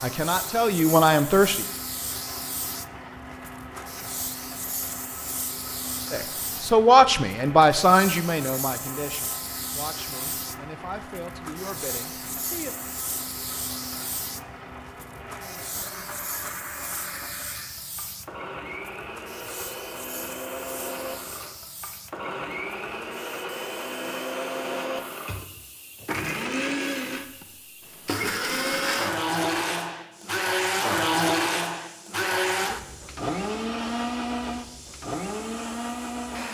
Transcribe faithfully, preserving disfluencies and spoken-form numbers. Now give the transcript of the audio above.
I cannot tell you when I am thirsty. Okay. So watch me, and by signs you may know my condition. Watch me, and if I fail to do your bidding, see it.